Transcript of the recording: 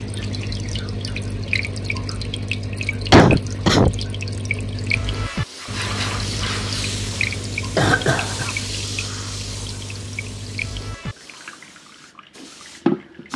(no speech)